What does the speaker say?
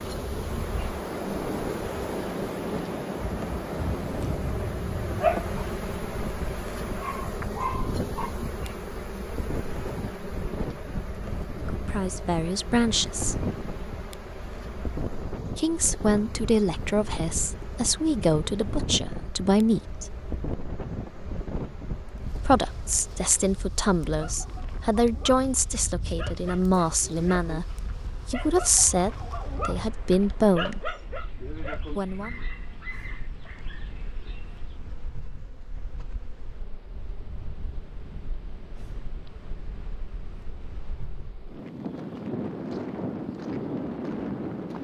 Comprise various branches. Kings went to the Elector of Hesse as we go to the butcher to buy meat. Products destined for tumblers had their joints dislocated in a masterly manner. You would have said they had been bone. When one